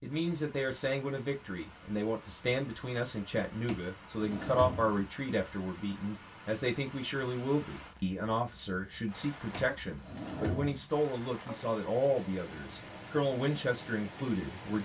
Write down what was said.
It means that they are sanguine of victory, and they want to stand between us and Chattanooga so they can cut off our retreat after we're beaten, as they think we surely will be. An officer should seek protection, but when he stole a look, he saw that all the others, Colonel Winchester included, were